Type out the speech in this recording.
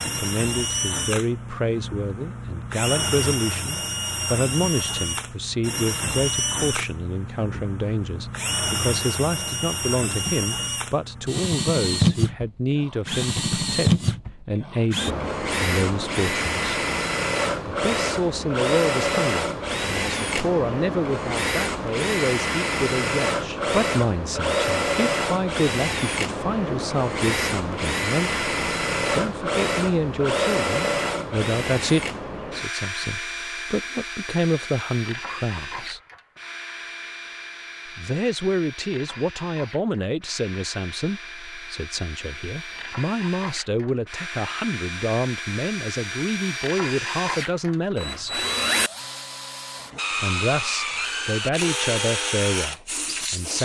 commended his very praiseworthy and gallant resolution, but admonished him to proceed with greater caution in encountering dangers, because his life did not belong to him, but to all those who had need of him to protect and aid them in their misfortunes. The best sauce in the world is hunger, and as the poor are never without that, they always eat with a relish. But mind, Sancho, if by good luck you should find yourself with some gentleman, don't forget me and your children. No doubt that's it, said Samson. But what became of the 100 crowns? There's where it is what I abominate, Senor Samson, said Sancho here. My master will attack 100 armed men as a greedy boy would half a dozen melons. And thus they bade each other farewell, and